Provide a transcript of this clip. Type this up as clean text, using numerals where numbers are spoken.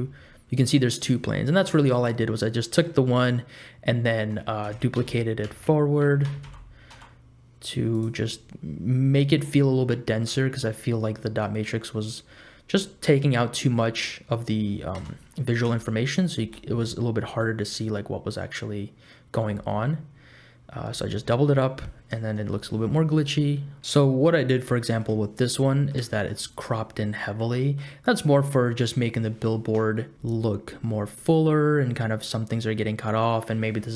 you can see there's 2 planes, and that's really all I did was I just took the one and then duplicated it forward to just make it feel a little bit denser, because I feel like the dot matrix was just taking out too much of the visual information, so it was a little bit harder to see like what was actually going on. So I just doubled it up, and then it looks a little bit more glitchy. So what I did, for example, with this one is that it's cropped in heavily. That's more for just making the billboard look more fuller, and kind of some things are getting cut off, and maybe this